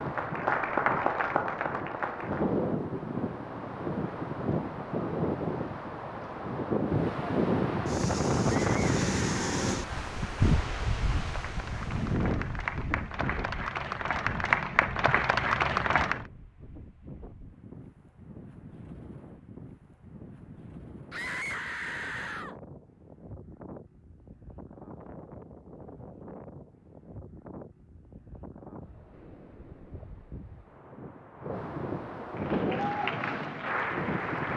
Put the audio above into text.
(no speech)